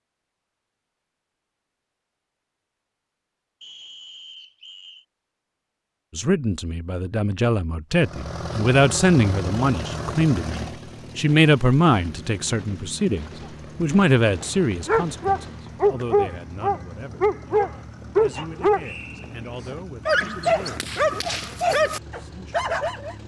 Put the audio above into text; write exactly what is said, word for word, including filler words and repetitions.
It was written to me by the damigella Mortetti, and without sending her the money she claimed of me, she made up her mind to take certain proceedings, which might have had serious consequences, although they had none whatever. As you would guess, and although with